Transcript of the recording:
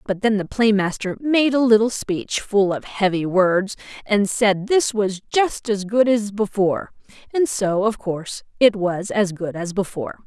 But then the Playmaster made a little speech full of heavy words and said this was just as good as before. And so, of course, it was as good as before.